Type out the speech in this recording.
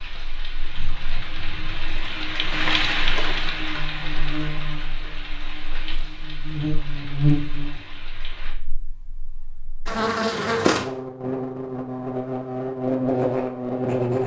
(no speech)